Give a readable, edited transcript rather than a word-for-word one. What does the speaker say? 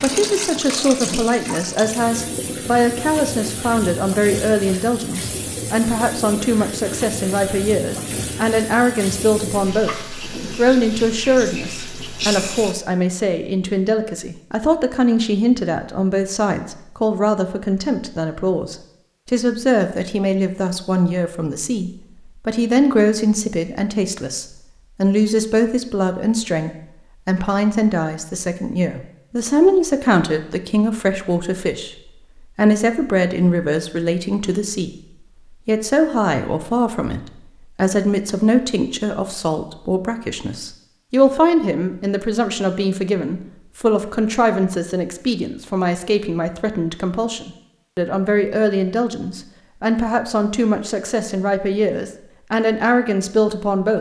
But is it such a sort of politeness as has, by a callousness founded on very early indulgence, and perhaps on too much success in riper years, and an arrogance built upon both, grown into assuredness, and of course, I may say, into indelicacy? I thought the cunning she hinted at on both sides called rather for contempt than applause. 'Tis observed that he may live thus 1 year from the sea, but he then grows insipid and tasteless, and loses both his blood and strength, and pines and dies the 2nd year. The salmon is accounted the king of freshwater fish, and is ever bred in rivers relating to the sea, yet so high or far from it, as admits of no tincture of salt or brackishness. You will find him, in the presumption of being forgiven, full of contrivances and expedients for my escaping my threatened compulsion, on very early indulgence, and perhaps on too much success in riper years, and an arrogance built upon both,